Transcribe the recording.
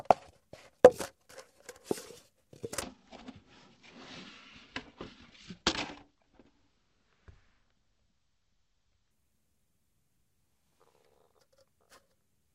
(no speech)